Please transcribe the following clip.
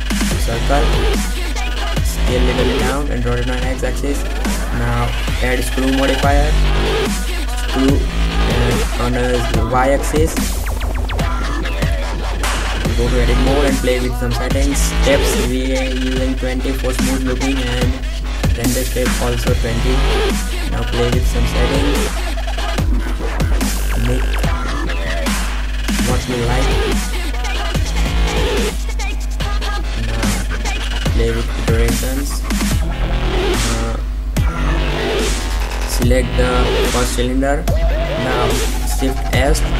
circle, scale little down and rotate on x-axis. Now add screw modifier, screw on a y-axis. Go to edit mode and play with some settings. Steps we are using 20 for smooth looking and render step also 20. Now play with some settings. Make what you like. Now play with iterations. Select the first cylinder. Now shift S